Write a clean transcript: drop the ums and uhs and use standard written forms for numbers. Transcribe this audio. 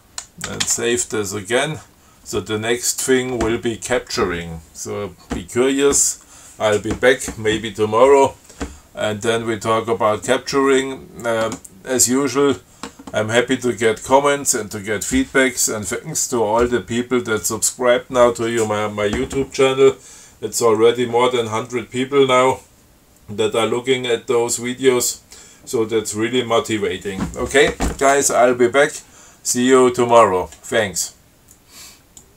and save this again. So the next thing will be capturing. So be curious. I'll be back maybe tomorrow, and then we talk about capturing. As usual, I'm happy to get comments and to get feedbacks, and thanks to all the people that subscribe now to my YouTube channel. It's already more than 100 people now that are looking at those videos, so that's really motivating. Okay guys, I'll be back. See you tomorrow. Thanks.